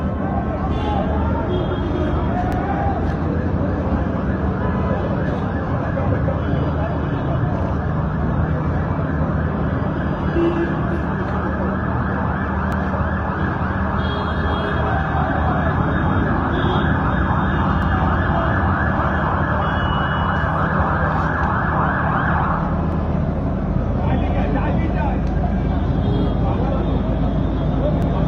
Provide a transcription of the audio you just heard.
(no speech)